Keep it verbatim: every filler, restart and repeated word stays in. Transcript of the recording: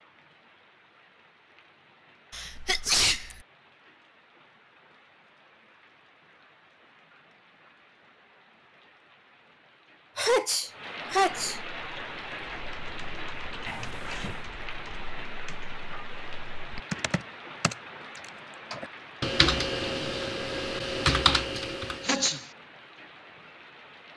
Hutch! Hutch!